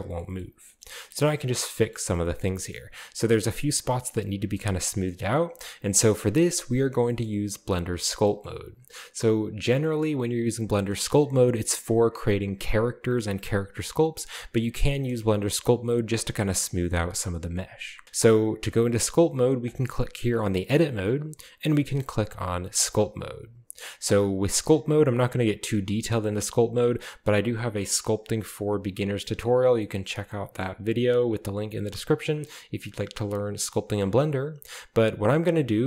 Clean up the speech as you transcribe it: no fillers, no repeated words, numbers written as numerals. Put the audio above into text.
won't move. So now I can just fix some of the things here. So there's a few spots that need to be kind of smoothed out. And so for this, we are going to use Blender Sculpt Mode. So generally when you're using Blender Sculpt Mode, it's for creating characters and character sculpts, but you can use Blender Sculpt Mode just to kind of smooth out some of the mesh. So to go into Sculpt Mode, we can click here on the Edit mode and we can click on Sculpt Mode. So with Sculpt Mode, I'm not going to get too detailed into Sculpt Mode, but I do have a Sculpting for Beginners tutorial. You can check out that video with the link in the description if you'd like to learn sculpting in Blender. But what I'm going to do